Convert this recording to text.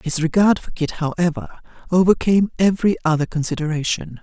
His regard for Kit, however, overcame every other consideration.